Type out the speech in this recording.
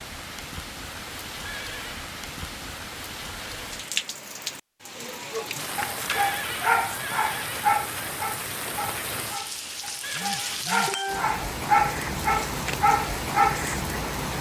(no speech)